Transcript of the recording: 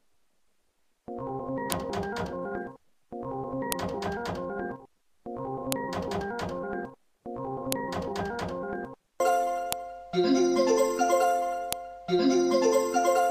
(no speech)